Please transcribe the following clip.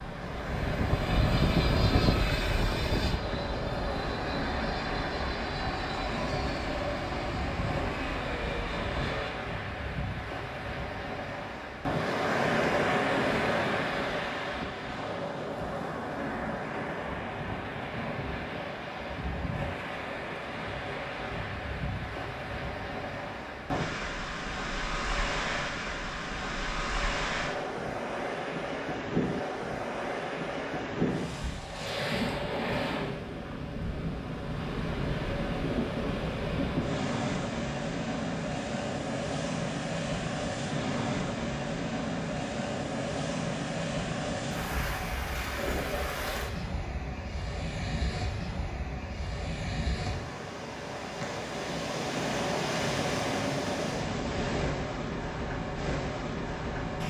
(no speech)